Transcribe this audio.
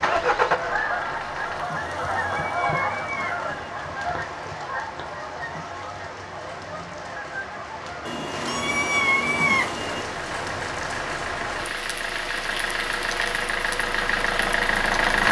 (no speech)